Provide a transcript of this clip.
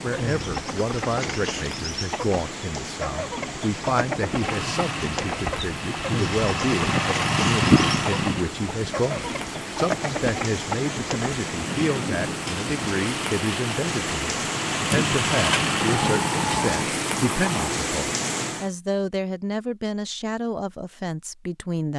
Wherever one of our brickmakers has gone in the South, we find that he has something to contribute to the well-being of the community into which he has gone. Something that has made the community feel that, in a degree, it is indebted to him, and perhaps, to a certain extent, dependent upon him. As though there had never been a shadow of offense between them.